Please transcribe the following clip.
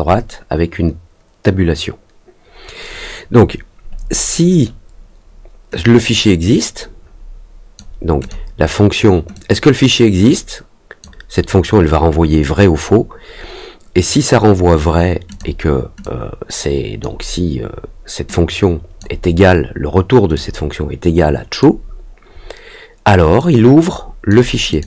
droite avec une tabulation. Donc, si le fichier existe, donc la fonction, est-ce que le fichier existe? Cette fonction, elle va renvoyer vrai ou faux. Et si ça renvoie vrai et que si cette fonction est égale, le retour de cette fonction est égal à true, alors il ouvre le fichier.